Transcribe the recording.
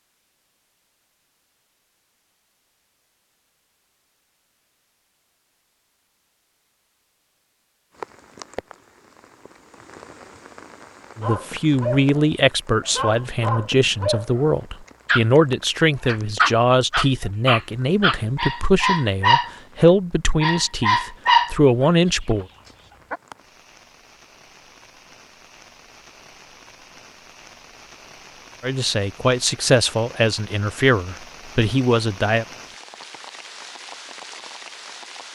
The few really expert sleight-of-hand magicians of the world. The inordinate strength of his jaws, teeth, and neck enabled him to push a nail held between his teeth through a 1-inch board. Sorry to say, quite successful as an interferer, but he was a